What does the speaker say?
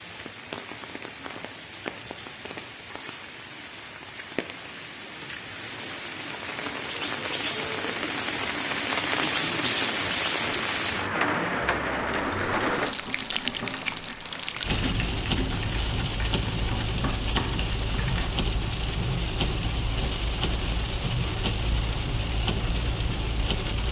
(no speech)